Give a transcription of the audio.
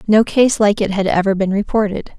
No case like it had ever been reported.